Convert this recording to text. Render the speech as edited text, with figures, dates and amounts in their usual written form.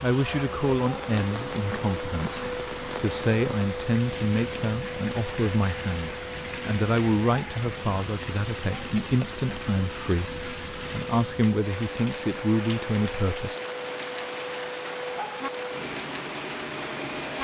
I wish you to call on M in confidence, to say I intend to make her an offer of my hand, and that I will write to her father to that effect the instant I am free, and ask him whether he thinks it will be to any purpose.